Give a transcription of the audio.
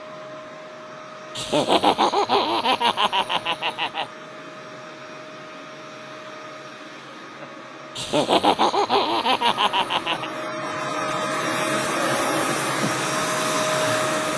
(no speech)